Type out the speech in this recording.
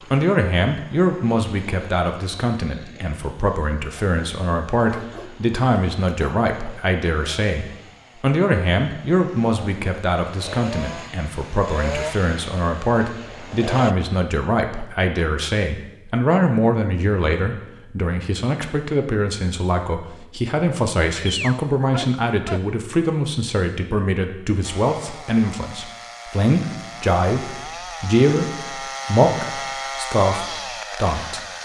On the other hand, Europe must be kept out of this continent, and for proper interference on our part, the time is not yet ripe, I dare say. On the other hand, Europe must be kept out of this continent, and for proper interference on our part, the time is not yet ripe, I dare say. And rather more than a year later, during his unexpected appearance in Sulaco, he had emphasized his uncompromising attitude with the freedom of sincerity permitted to his wealth and influence. Fling, jive, jeer, mock, scoff, taunt.